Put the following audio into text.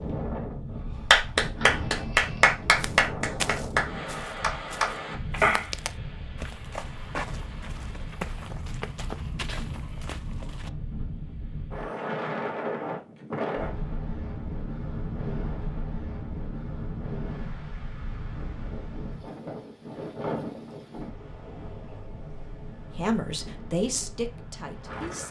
Hammers, they stick tight.